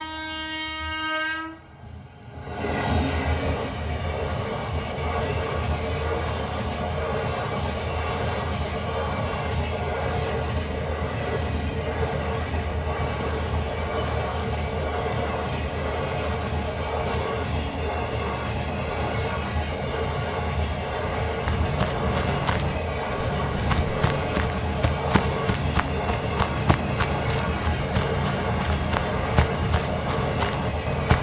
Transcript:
(no speech)